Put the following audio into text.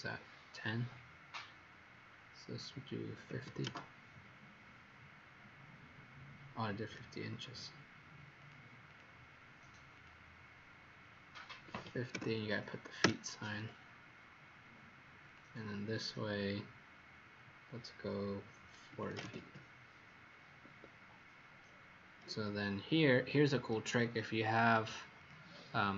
that 10. So let's do 50. Oh, I did 50 inches. 50, you gotta put the feet sign. And then this way, let's go 40 feet. So then here's a cool trick. If you have